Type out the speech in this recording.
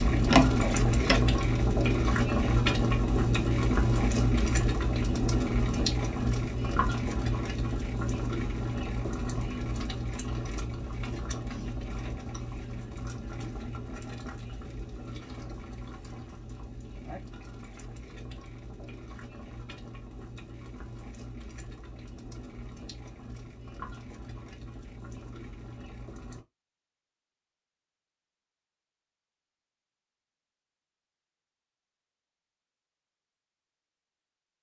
(no speech)